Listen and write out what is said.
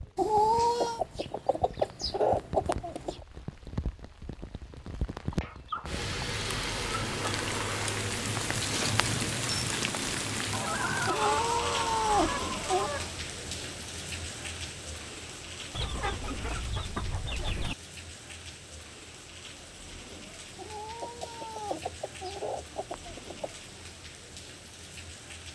(no speech)